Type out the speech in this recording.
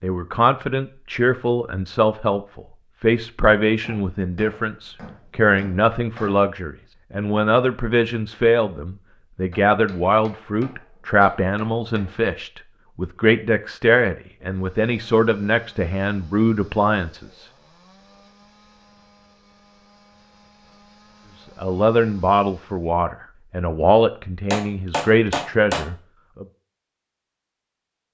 They were confident, cheerful, and self-helpful, faced privation with indifference, caring nothing for luxuries, and when other provisions failed them, they gathered wild fruit, trapped animals, and fished, with great dexterity, and with any sort of next-to-hand rude appliances. A leathern bottle for water, and a wallet containing his greatest treasure,